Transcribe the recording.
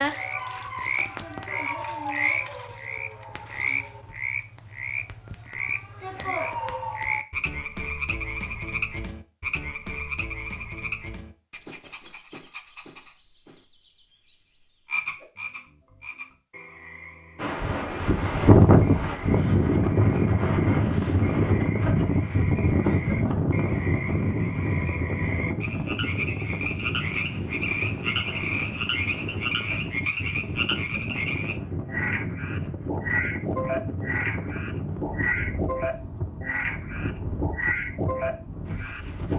(no speech)